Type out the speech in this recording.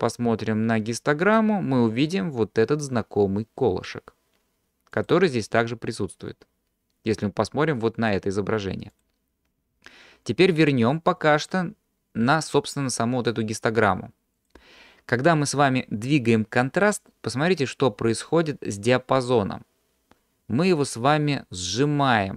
посмотрим на гистограмму, мы увидим вот этот знакомый колышек, который здесь также присутствует, если мы посмотрим вот на это изображение. Теперь вернем пока что на, собственно, саму вот эту гистограмму. Когда мы с вами двигаем контраст, посмотрите, что происходит с диапазоном. Мы его с вами сжимаем